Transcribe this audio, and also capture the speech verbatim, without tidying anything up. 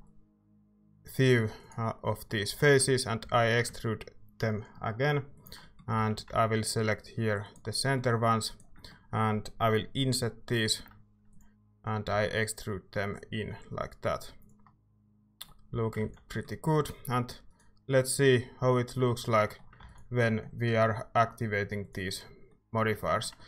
few uh, of these faces and I extrude them again, and I will select here the center ones and I will inset these and I extrude them in like that. Looking pretty good, and let's see how it looks like when we are activating these modifiers.